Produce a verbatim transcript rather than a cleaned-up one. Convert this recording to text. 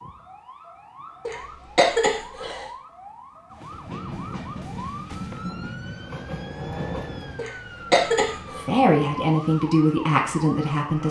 Fairy had anything to do with the accident that happened to